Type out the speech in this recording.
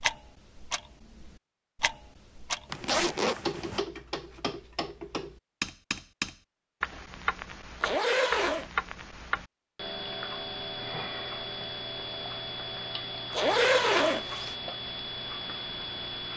(no speech)